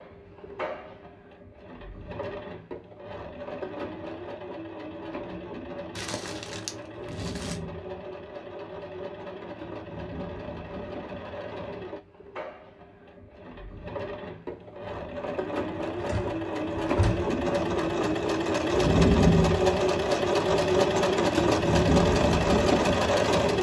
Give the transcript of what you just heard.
(no speech)